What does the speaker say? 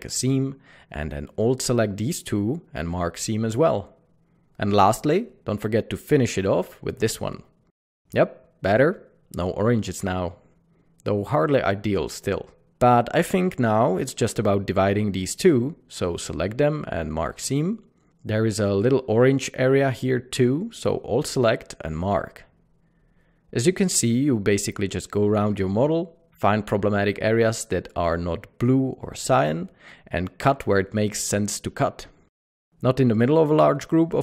a seam, and then Alt select these two and mark seam as well. And lastly, don't forget to finish it off with this one. Yep, better. No oranges now. Though hardly ideal still. But I think now it's just about dividing these two, so select them and mark seam. There is a little orange area here too, so Alt select and mark. As you can see, you basically just go around your model, find problematic areas that are not blue or cyan, and cut where it makes sense to cut. Not in the middle of a large group, of